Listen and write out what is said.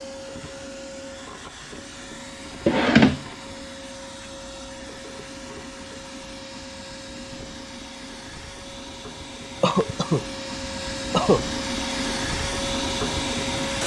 (no speech)